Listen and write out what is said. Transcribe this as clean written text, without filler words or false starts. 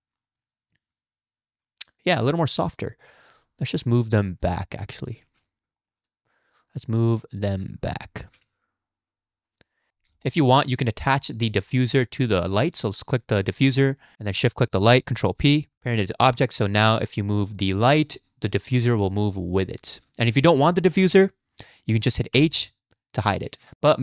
Yeah, a little more softer. Let's just move them back, actually. Let's move them back. If you want, you can attach the diffuser to the light. So let's click the diffuser and then shift click the light, Control P, parent it to object. So now if you move the light, the diffuser will move with it. And if you don't want the diffuser, you can just hit H to hide it. But